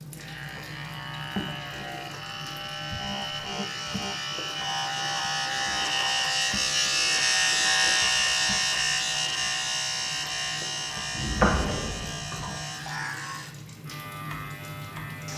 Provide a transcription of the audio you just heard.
(no speech)